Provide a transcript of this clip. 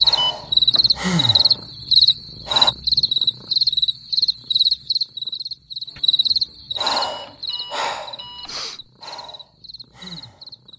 (no speech)